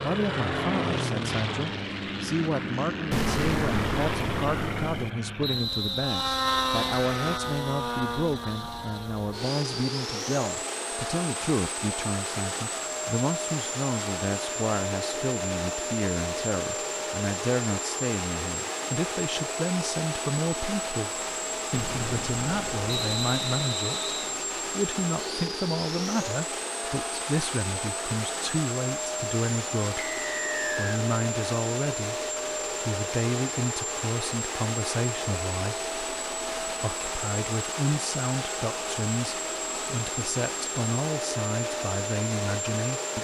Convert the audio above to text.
Buddy of my father, said Sancho. See what Martin and Sancho and Hobbs and Carton is putting into the banks, that our heads may not be broken and our bones beaten together. To tell the truth, returned Sancho, the monstrous nose of that squire has filled me with fear and terror, and I dare not stay near him. And if they should then send for more people, thinking that in that way they might manage it, would he not think them all the madder? But this remedy comes too late to do any good, when the mind is already, through the daily intercourse and conversation of life, occupied with unsound doctrines and beset on all sides by vain imagining.